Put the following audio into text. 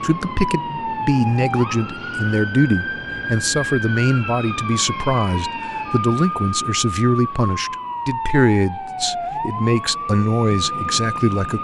Should the picket be negligent in their duty and suffer the main body to be surprised, the delinquents are severely punished. In periods, it makes a noise exactly like a